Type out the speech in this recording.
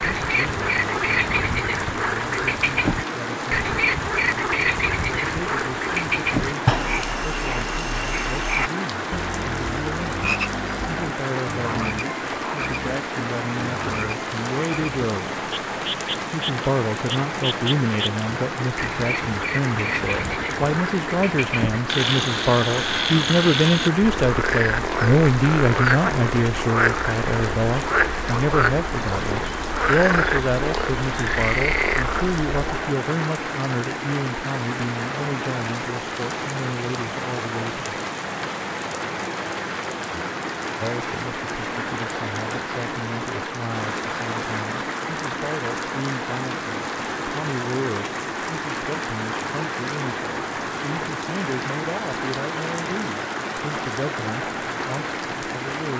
Mrs. Bartle could not help ruminating on what Mrs. Jackson's friend had said. "Why, Mrs. Rogers, ma'am," said Mrs. Bartle, "you've never been introduced, I declare." "No, indeed, I do not, my dear sir," replied Arabella. "I never have forgotten it." "Well, Mr. Rattles," said Mrs. Bartle, "I'm sure you ought to feel very much honoured at you and Tommy being the only gentlemen to escort so many ladies all the way to the but Mr. Pickwick hid a sigh, looked self-annoyed, and smiled at the same time. Mrs. Bartle screamed violently. Tommy roared. Mrs. Tupman jumped for uniform. And Mrs. Sanders made off, without more ado. Prince the Governor lost track of the words.